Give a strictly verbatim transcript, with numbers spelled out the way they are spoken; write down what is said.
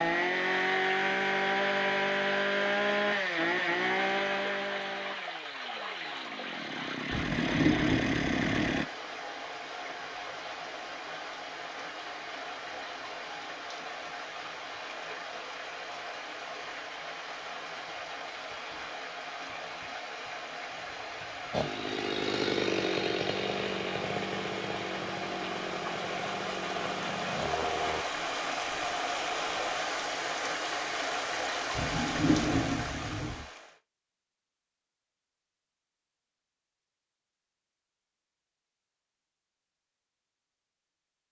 (no speech)